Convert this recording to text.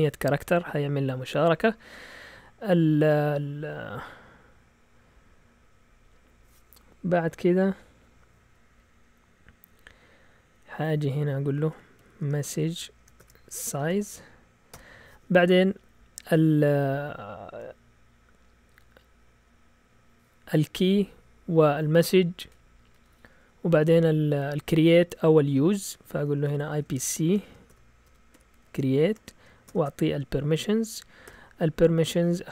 كاركتر هيعمل لها مشاركة. بعد كده حاجة هنا اقول له مسج سايز. بعدين الكي والمسج، وبعدين الكرييت او اليوز، فاقول له هنا IPC create واعطيه البرميشنز